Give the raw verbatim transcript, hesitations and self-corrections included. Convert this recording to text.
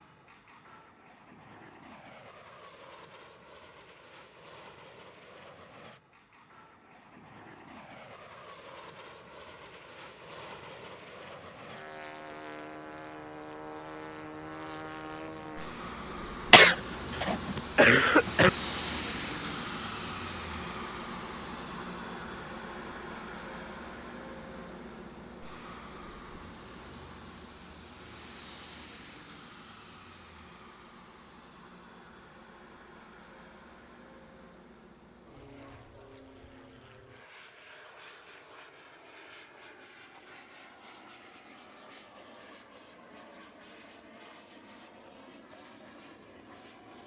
(no speech)